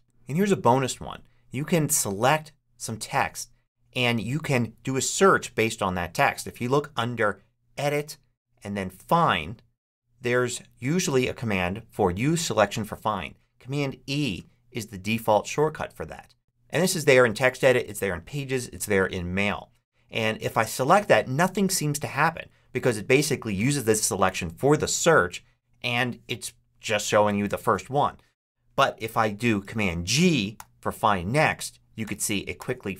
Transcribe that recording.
And here's a bonus one. You can select some text and you can do a search based on that text. If you look under Edit and then Find, there's usually a command for Use Selection for Find. Command E is the default shortcut for that. And this is there in TextEdit, it's there in Pages, it's there in Mail. And if I select that, nothing seems to happen because it basically uses this selection for the search and it's just showing you the first one. But if I do Command G for Find Next, you could see it quickly